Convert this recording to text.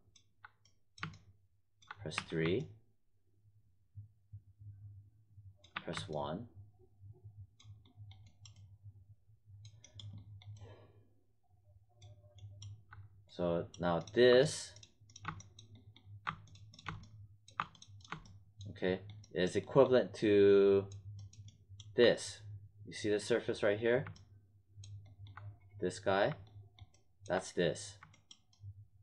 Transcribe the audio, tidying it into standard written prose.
press 3, press 1, so now this, okay, is equivalent to this. You see the surface right here? This guy, that's this.